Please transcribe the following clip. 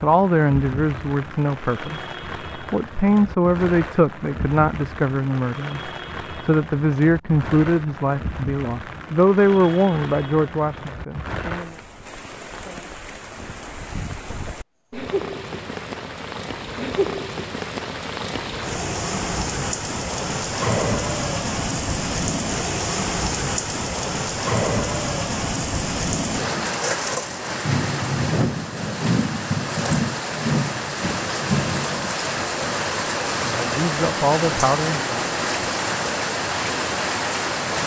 But all their endeavours were to no purpose. What pains soever they took, they could not discover the murderer, so that the Vizier concluded his life to be lost. Though they were warned by George Washington. Used up all their powder and shot.